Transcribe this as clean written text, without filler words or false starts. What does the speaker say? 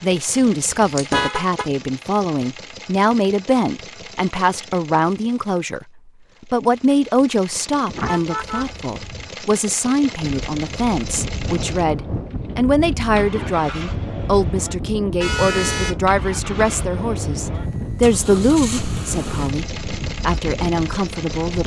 They soon discovered that the path they had been following now made a bend and passed around the enclosure. But what made Ojo stop and look thoughtful was a sign painted on the fence, which read, "And when they tired of driving, old Mr. King gave orders for the drivers to rest their horses." "There's the Louvre," said Polly, after an uncomfortable little